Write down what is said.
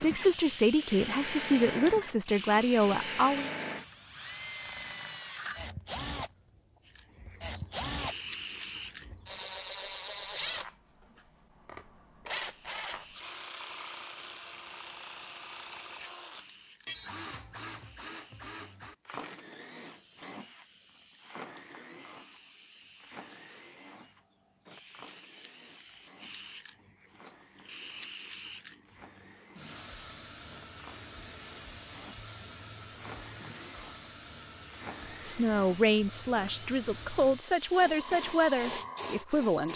Big sister Sadie Kate has to see that little sister Gladiola always... Snow, rain, slush, drizzle, cold, such weather, such weather. The equivalent